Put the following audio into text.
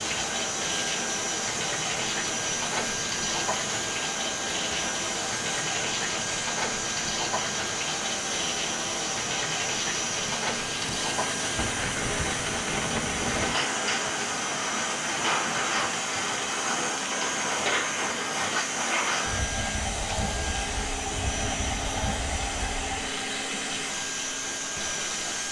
(no speech)